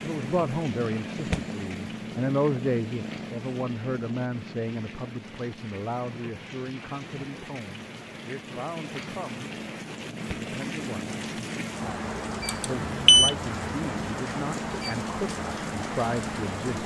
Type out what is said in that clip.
It was brought home very insistently, and in those days, if ever one heard a man saying in a public place in a loud, reassuring, confident tone, "It's bound to come," the tender one, so slight as he did not and could not contrive to exist